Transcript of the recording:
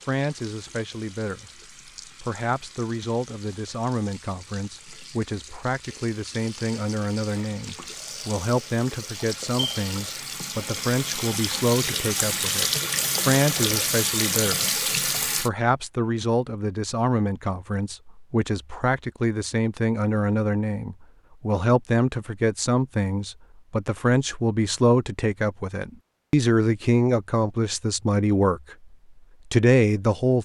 France is especially bitter, perhaps the result of the disarmament conference, which is practically the same thing under another name, will help them to forget some things, but the French will be slow to take up with it. France is especially bitter, perhaps the result of the disarmament conference, which is practically the same thing under another name, will help them to forget some things, but the French will be slow to take up with it. Caesar the king accomplished this mighty work. Today, the whole